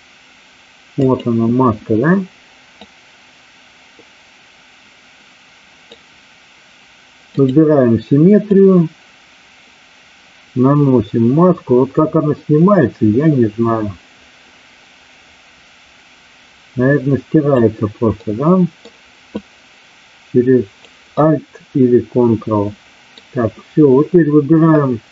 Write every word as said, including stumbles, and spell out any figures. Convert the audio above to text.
Вот она, маска, да? Выбираем симметрию. Наносим маску. Вот как она снимается, я не знаю. Наверное, стирается просто, да? Через Alt или Ctrl. Так, все. Вот теперь выбираем